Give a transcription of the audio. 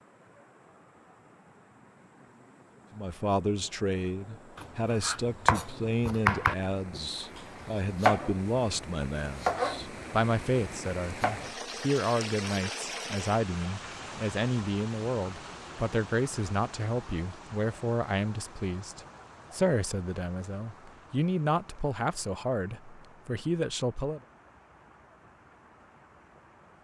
My father's trade, had I stuck to plain and ads, I had not been lost my lands. By my faith, said Arthur, here are good knights, as I deem, as any be in the world, but their grace is not to help you, wherefore I am displeased. Sir, said the damoiselle, you need not to pull half so hard, for he that shall pull it